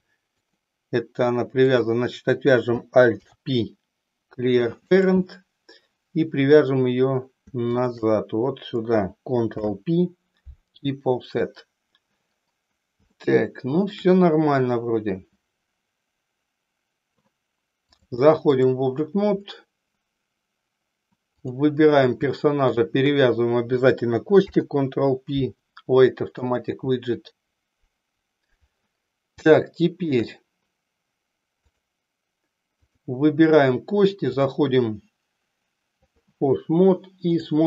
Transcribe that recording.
Это она привязана, значит, отвяжем Alt-P Clear Parent и привяжем ее назад, вот сюда, Ctrl-P, Keep Offset. Так, ну все нормально вроде. Заходим в Object Mode, выбираем персонажа, перевязываем обязательно кости, Ctrl-P, Wait Automatic Widget. Так, теперь выбираем кости, заходим в Post Mode и смотрим.